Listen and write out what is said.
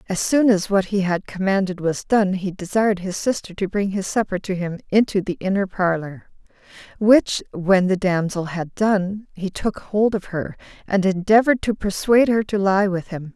As soon as what he had commanded was done, he desired his sister to bring his supper to him into the inner parlour. Which, when the damsel had done, he took hold of her, and endeavoured to persuade her to lie with him.